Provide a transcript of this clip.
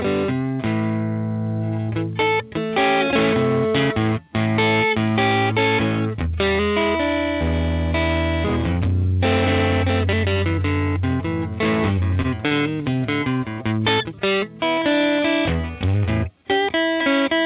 (no speech)